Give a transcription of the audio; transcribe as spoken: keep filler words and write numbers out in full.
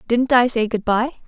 Didn't I say goodbye?